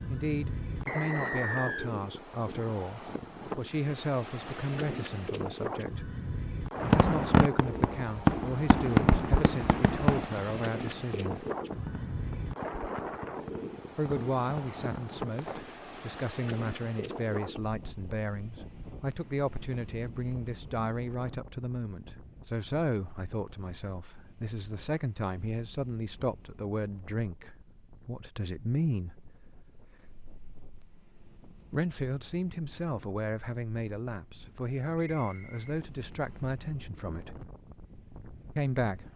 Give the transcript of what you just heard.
Indeed, it may not be a hard task after all, for she herself has become reticent on the subject, and has not spoken of the Count or his doings ever since we told her of our decision. For a good while we sat and smoked, discussing the matter in its various lights and bearings. I took the opportunity of bringing this diary right up to the moment. So, I thought to myself, this is the second time he has suddenly stopped at the word drink. What does it mean? Renfield seemed himself aware of having made a lapse, for he hurried on as though to distract my attention from it. He came back,